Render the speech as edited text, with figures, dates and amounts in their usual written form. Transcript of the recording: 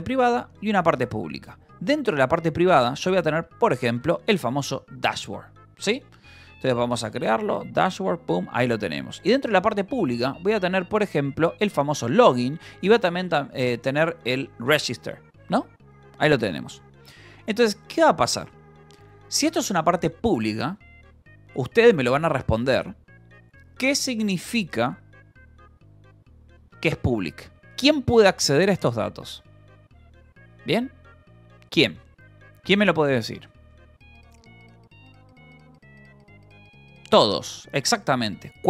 privada y una parte pública. Dentro de la parte privada yo voy a tener, por ejemplo, el famoso dashboard, ¿sí? Entonces vamos a crearlo, dashboard, pum, ahí lo tenemos. Y dentro de la parte pública voy a tener, por ejemplo, el famoso login y voy a también tener el register, ¿no? Ahí lo tenemos. Entonces, ¿qué va a pasar? Si esto es una parte pública, ustedes me lo van a responder. ¿Qué significa que es public? ¿Quién puede acceder a estos datos? ¿Bien? ¿Quién? ¿Quién me lo puede decir? Todos, exactamente.